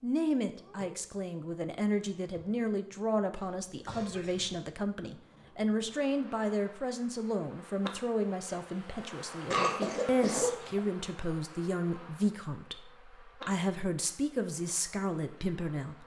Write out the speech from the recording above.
"Name it!" I exclaimed with an energy that had nearly drawn upon us the observation of the company, and restrained by their presence alone from throwing myself impetuously at their feet. "Yes," here interposed the young Vicomte. "I have heard speak of this Scarlet Pimpernel.